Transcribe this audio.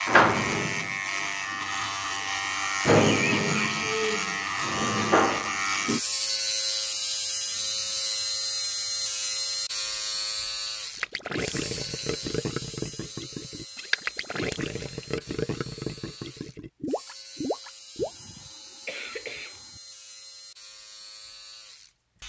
(no speech)